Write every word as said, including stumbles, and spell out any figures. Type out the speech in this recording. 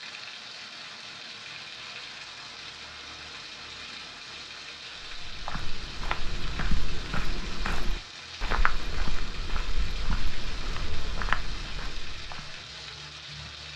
(no speech)